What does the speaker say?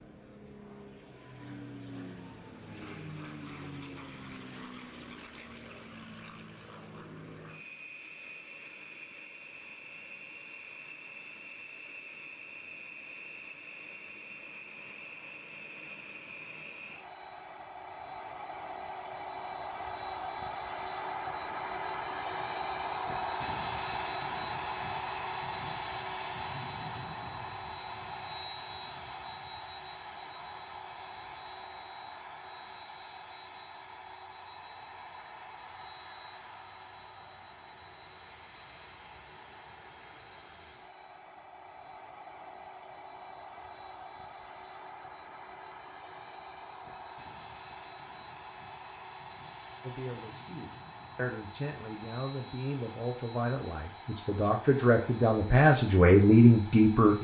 You'll be able to see very gently down the beam of ultraviolet light, which the doctor directed down the passageway leading deeper